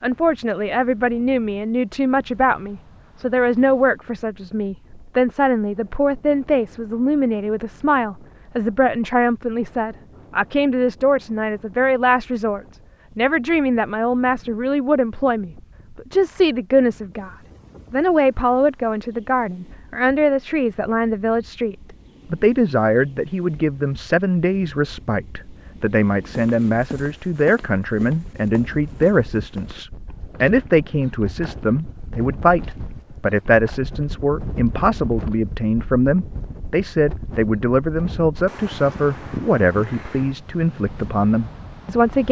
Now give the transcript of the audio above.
Unfortunately, everybody knew me and knew too much about me, so there was no work for such as me. Then suddenly the poor thin face was illuminated with a smile, as the Breton triumphantly said, "I came to this door tonight as the very last resort, never dreaming that my old master really would employ me. But just see the goodness of God." Then away Paulo would go into the garden, or under the trees that lined the village street. But they desired that he would give them 7 days' respite, that they might send ambassadors to their countrymen and entreat their assistance. And if they came to assist them, they would fight. But if that assistance were impossible to be obtained from them, they said they would deliver themselves up to suffer whatever he pleased to inflict upon them. Once again